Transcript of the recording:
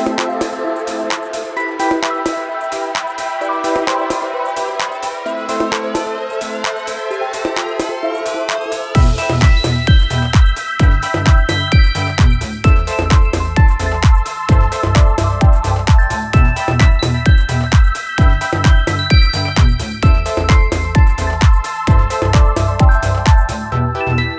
(no speech)